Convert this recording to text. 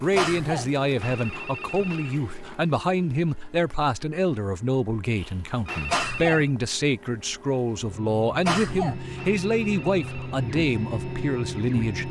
radiant as the eye of heaven, a comely youth, and behind him there passed an elder of noble gait and countenance, bearing the sacred scrolls of law, and with him his lady wife, a dame of peerless lineage,